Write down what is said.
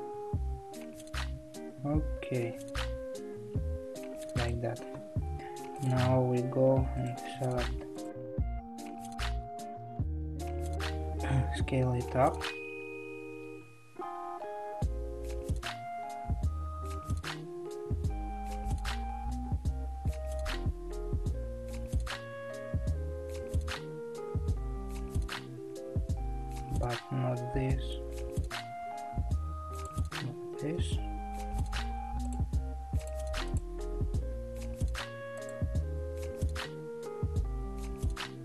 Okay, like that. Now we go and start scale it up. But not this, not this.